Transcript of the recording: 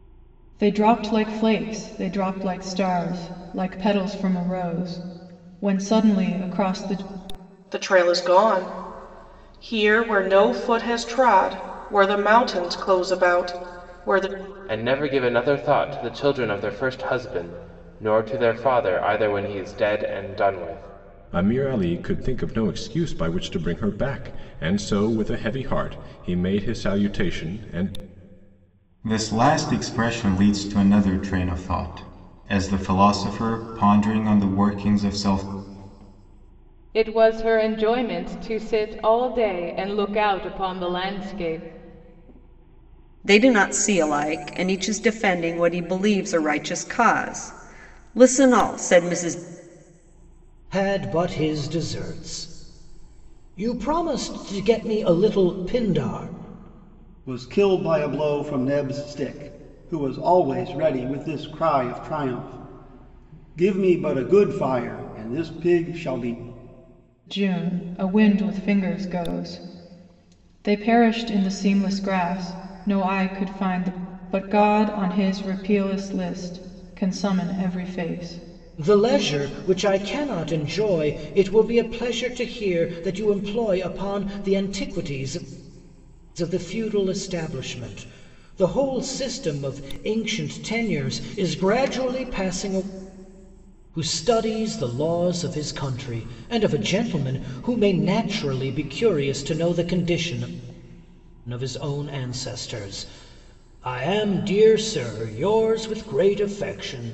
They dropped like flakes, they dropped like stars, like petals from a rose, when suddenly across the trail is gone. Here where no foot has trod, where the mountains close about, and never give another thought to the children of their first husband, nor to their father either when he is dead and done with. Amir Ali could think of no excuse by which to bring her back, and so with a heavy heart he made his salutation and... This last expression leads to another train of thought, as the philosopher, pondering on the workings of self... It was her enjoyment to sit all day and look out upon the landscape. They do not see alike, and each is defending what he believes a righteous cause. Listen all, said Mrs. Had but his deserts. You promised to get me a little Pindar. Was killed by a blow from Neb's stick, who was always ready with this cry of triumph. Give me but a good fire, and this pig shall be... June, a wind with fingers goes. They perished in the seamless grass, no eye could find the... But God on his repealless list can summon every face. The leisure which I cannot enjoy, it will be a pleasure to hear that you employ upon the antiquities of the feudal establishment. The whole system of ancient tenures is gradually passing away. Who studies the laws of his country, and of a gentleman who may naturally be curious to know the condition of his own ancestors. I am, dear sir, yours with great affection,